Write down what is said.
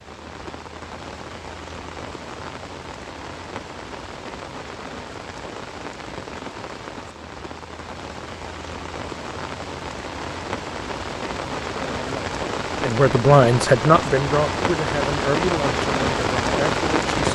And where the blinds had not been brought to the heaven early lunch.